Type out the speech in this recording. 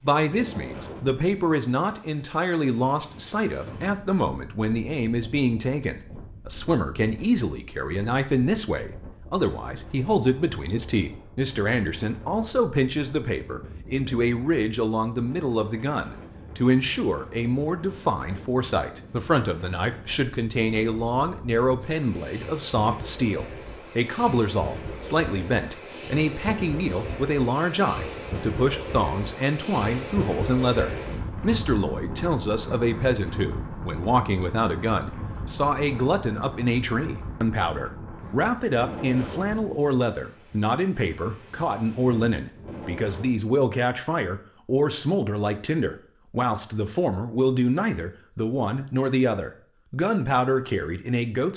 By this means, the paper is not entirely lost sight of at the moment when the aim is being taken. A swimmer can easily carry a knife in this way, otherwise he holds it between his teeth. Mr. Anderson also pinches the paper into a ridge along the middle of the gun to ensure a more defined foresight. The front of the knife should contain a long, narrow pen blade of soft steel, a cobbler's awl slightly bent, and a packing needle with a large eye to push thongs and twine through holes in leather. Mr. Lloyd tells us of a peasant who, when walking without a gun, saw a glutton up in a tree. Gunpowder. Wrap it up in flannel or leather, not in paper, cotton, or linen, because these will catch fire or smolder like tinder, whilst the former will do neither the one nor the other. Gunpowder carried in a goat's